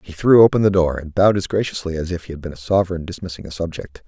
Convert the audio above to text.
He threw open the door and bowed as graciously as if he had been a sovereign dismissing a subject.